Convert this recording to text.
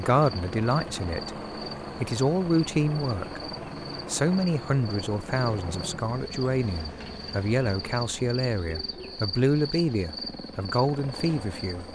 The gardener delights in it. It is all routine work. So many hundreds or thousands of scarlet geranium, of yellow calceolaria, of blue lobelia, of golden feverfew,